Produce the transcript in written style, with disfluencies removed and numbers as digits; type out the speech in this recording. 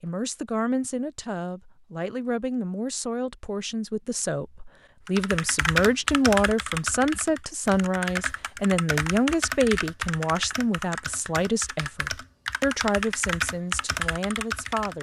Immerse the garments in a tub, lightly rubbing the more soiled portions with the soap. Leave them submerged in water from sunset to sunrise, and then the youngest baby can wash them without the slightest effort. Tribe of Simpsons to the land of its fathers